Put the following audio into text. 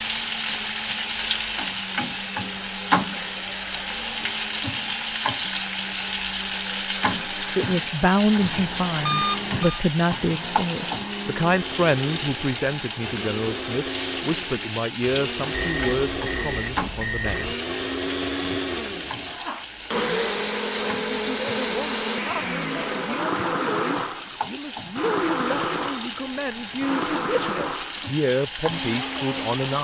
It was bound and confined, but could not be extinguished. The kind friend who presented me to General Smith whispered in my ear some few words of comment upon the man. You must really let me recommend you to Bishop. Here Pompey stood on an